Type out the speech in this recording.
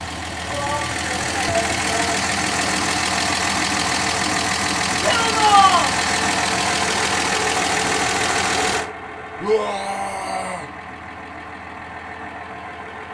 (no speech)